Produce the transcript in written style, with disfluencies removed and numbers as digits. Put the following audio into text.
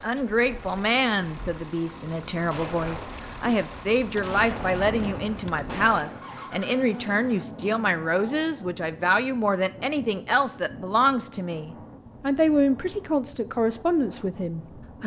"Ungrateful man," said the beast in a terrible voice, "I have saved your life by letting you into my palace, and in return you steal my roses, which I value more than anything else that belongs to me." And they were in pretty constant correspondence with him.